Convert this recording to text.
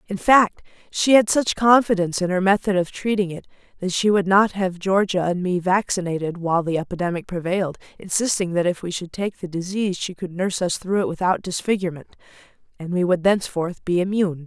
In fact, she had such confidence in her method of treating it that she would not have Georgia and me vaccinated while the epidemic prevailed, insisting that if we should take the disease, she could nurse us through it without disfigurement, and we would thenceforth be immune.